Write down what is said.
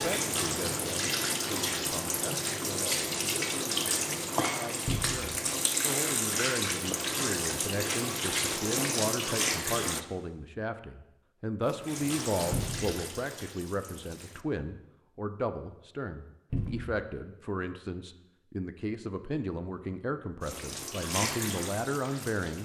Connections with the twin watertight compartments holding the shafting, and thus will be evolved what will practically represent a twin or double stern. Effected, for instance, in the case of a pendulum working air compressor by mounting the latter on bearings